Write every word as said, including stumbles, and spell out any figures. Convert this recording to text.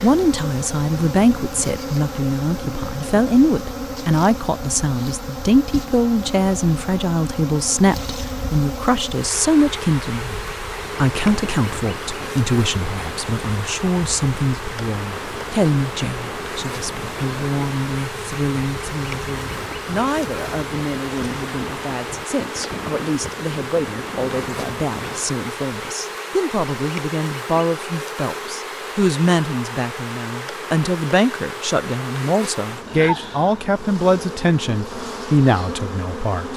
One entire side of the banquet set, luckily unoccupied, fell inward, and I caught the sound as the dainty gold chairs and fragile tables snapped and were crushed as so much kindling. I can't account for it, intuition perhaps, but I'm sure something's wrong. Tell me, Jerry, she whispered, a warmly thrilling thrill. Neither of the men or women had been to Thad's since, or at least the head waiter called over by ballot so informed us. Then probably he began to borrow from Phelps, who was Manton's backer now, until the banker shut down him also. Gauged all Captain Blood's attention, he now took no part.